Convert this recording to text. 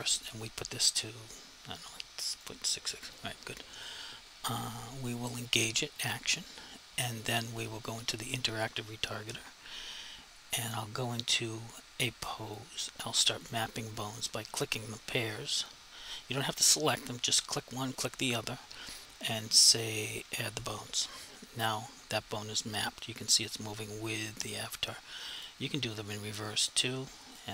and we put this to, I don't know, let's put 6. All right, good. We will engage it, action, and then we will go into the interactive retargeter, and I'll go into a pose. I'll start mapping bones by clicking the pairs. You don't have to select them, just click one, click the other, and say add the bones. Now that bone is mapped. You can see it's moving with the avatar. You can do them in reverse too.